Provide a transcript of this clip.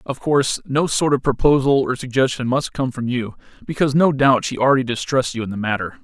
Of course, no sort of proposal or suggestion must come from you, because no doubt she already distrusts you in the matter.